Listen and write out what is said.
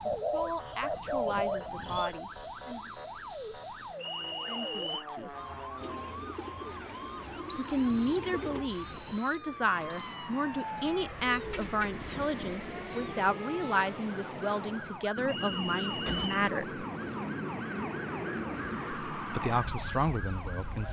The soul actualizes the body. Entelechy. We can neither believe, nor desire, nor do any act of our intelligence without realizing this welding together of mind and matter. But the ox was stronger than the rope, and